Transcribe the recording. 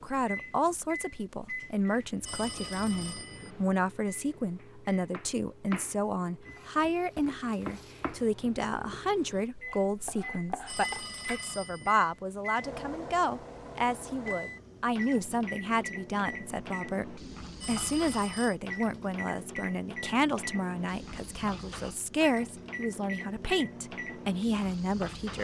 A crowd of all sorts of people and merchants collected round him. One offered a sequin, another 2, and so on, higher and higher, till they came to 100 gold sequins. But Quicksilver Bob was allowed to come and go as he would. I knew something had to be done, said Robert. As soon as I heard they weren't going to let us burn any candles tomorrow night because candles were so scarce, he was learning how to paint. And he had a number of teachers